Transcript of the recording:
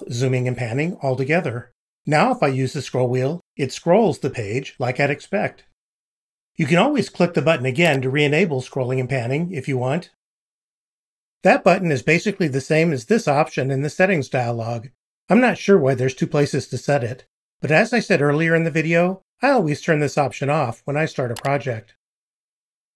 zooming and panning all together. Now if I use the scroll wheel, it scrolls the page like I'd expect. You can always click the button again to re-enable scrolling and panning if you want. That button is basically the same as this option in the settings dialog. I'm not sure why there's two places to set it, but as I said earlier in the video, I always turn this option off when I start a project.